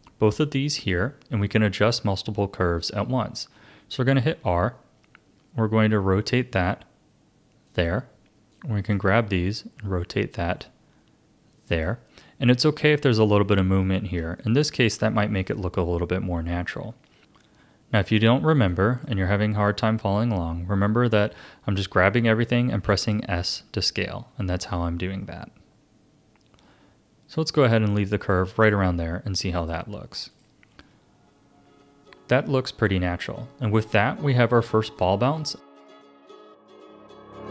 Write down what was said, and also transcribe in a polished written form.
both of these here, and we can adjust multiple curves at once. So we're going to hit R. We're going to rotate that there. We can grab these and rotate that there. And it's okay if there's a little bit of movement here. In this case, that might make it look a little bit more natural. Now, if you don't remember and you're having a hard time following along, remember that I'm just grabbing everything and pressing S to scale, and that's how I'm doing that. So let's go ahead and leave the curve right around there and see how that looks. That looks pretty natural. And with that, we have our first ball bounce.